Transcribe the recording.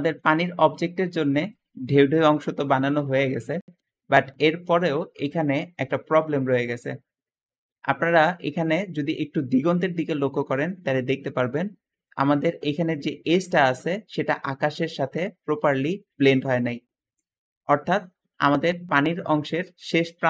আমাদের পানির অবজেক্টের জন্য ঢেউ ঢেউ অংশ তো বানানো হয়ে গেছে, বাট এরপরেও এখানে একটা প্রবলেম রয়ে গেছে। আপনারা এখানে যদি একটু দিগন্তের দিকে লক্ষ্য করেন তাহলে দেখতে পারবেন আমাদের এখানে যে এজটা আছে সেটা আকাশের সাথে প্রপারলি ব্লেন্ড হয় নাই, অর্থাৎ আমাদের পানির অংশের শেষ